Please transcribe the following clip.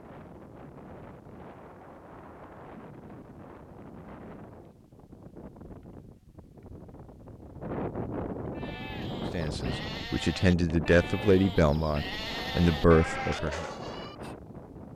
Which attended the death of Lady Belmont and the birth of her